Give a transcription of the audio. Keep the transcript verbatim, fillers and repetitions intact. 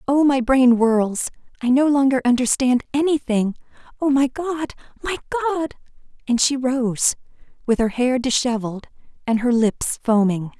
Oh, my brain whirls. I no longer understand anything. Oh, my God, my God! And she rose, with her hair disheveled and her lips foaming.